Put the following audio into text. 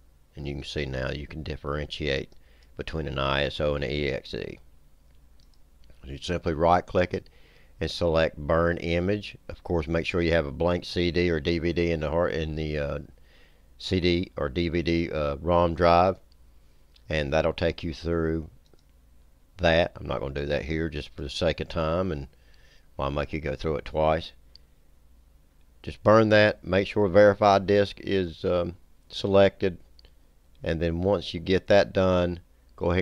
And you can see now you can differentiate between an ISO and an EXE. You simply right click it and select burn image. Of course, make sure you have a blank CD or DVD in the CD or DVD ROM drive, and that'll take you through that. I'm not going to do that here just for the sake of time, and I'll make you go through it twice. Just burn that, make sure verified disk is selected, and then once you get that done,